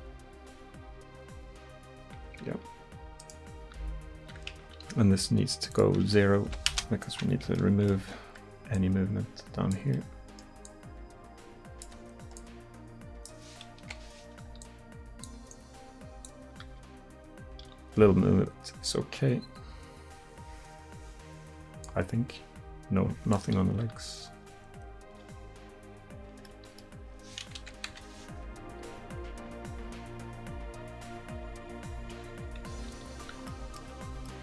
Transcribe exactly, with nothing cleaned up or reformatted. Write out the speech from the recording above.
Yep. And this needs to go zero because we need to remove any movement down here. Little movement is okay, I think. No, nothing on the legs.